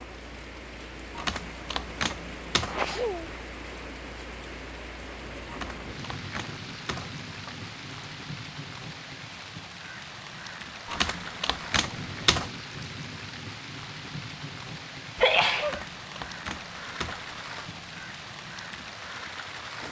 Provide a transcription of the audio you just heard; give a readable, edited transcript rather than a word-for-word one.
(no speech)